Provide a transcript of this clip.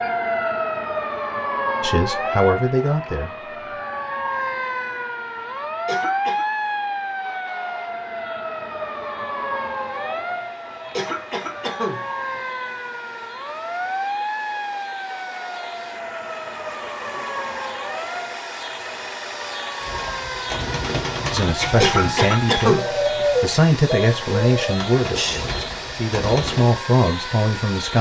However they got there. An especially sandy pit, the scientific explanation were that all small frogs falling from the sky